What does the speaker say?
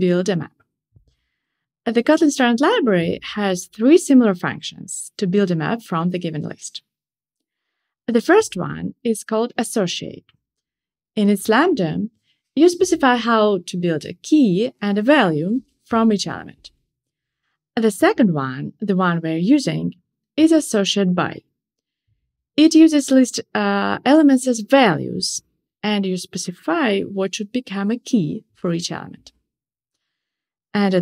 build a map. The Kotlin Strand library has 3 similar functions to build a map from the given list. The first one is called associate. In its lambda, you specify how to build a key and a value from each element. The second one, the one we're using, is associate by. It uses list elements as values, and you specify what should become a key for each element. And